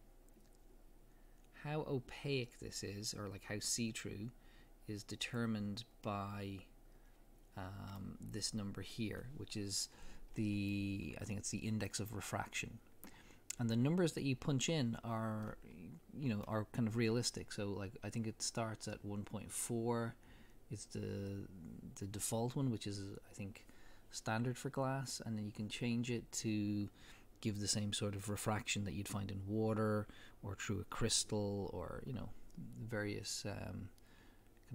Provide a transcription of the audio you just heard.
How opaque this is, or like how see-through, is determined by this number here, which is I think it's the index of refraction. And the numbers that you punch in are, are kind of realistic. So like I think it starts at 1.4. It's the default one, which is I think standard for glass, and then you can change it to give the same sort of refraction that you'd find in water or through a crystal, or various kind